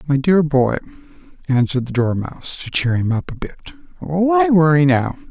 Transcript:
"My dear boy," answered the Dormouse, to cheer him up a bit, "why worry now?